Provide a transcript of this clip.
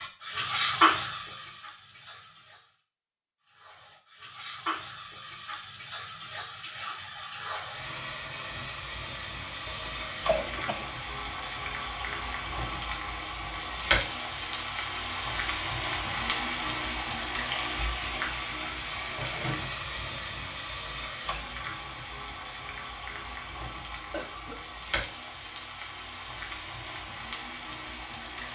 (no speech)